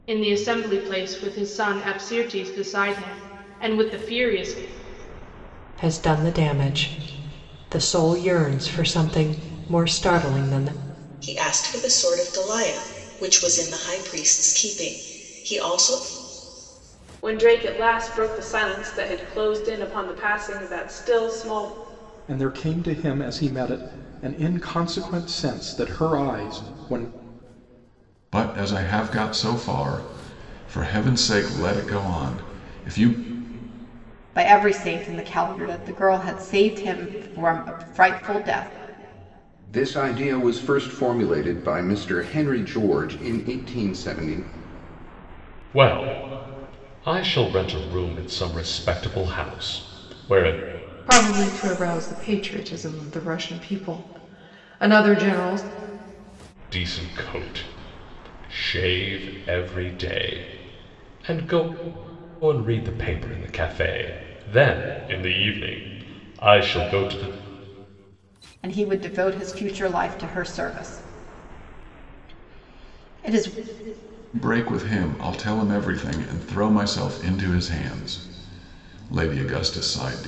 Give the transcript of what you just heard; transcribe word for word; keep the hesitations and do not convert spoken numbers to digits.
in the assembly place with his son Absyrtes beside him, and with the furious has done the damage. The soul yearns for something more startling than the... He asked for the sword of Goliath, which was in the high priest's keeping. He also... When Drake at last broke the silence that had closed in upon the passing of that still small... And there came to him as he met it an inconsequent sense that her eyes, when... But as I have got so far, for heaven's sake let it go on. If you... By every saint in the calendar that the girl had saved him from a frightful death. This idea was first formulated by Mister Henry George in eighteen seventy. Well, I shall rent a room in some respectable house, where... Probably to arouse the patriotism of the Russian people. Another general's... Decent coat. Shave every day. And go and read the paper in the cafe. Then, in the evening, I shall go to the... And he would devote his future life to her service. It is... Break with him, I'll tell him everything and throw myself into his hands. Lady Augusta sighed